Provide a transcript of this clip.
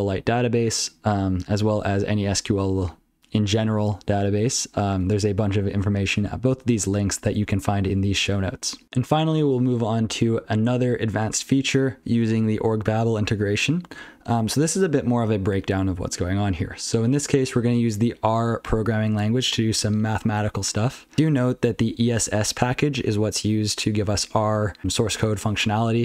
SQLite database, as well as any SQL in general database. There's a bunch of information at both of these links that you can find in these show notes. And finally, we'll move on to another advanced feature using the OrgBabel integration. So this is a bit more of a breakdown of what's going on here. So in this case, we're going to use the R programming language to do some mathematical stuff. Do note that the ESS package is what's used to give us our source code functionality.